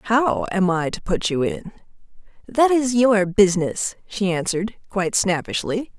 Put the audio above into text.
"How am I to put you in?" "That is your business," she answered, quite snappishly.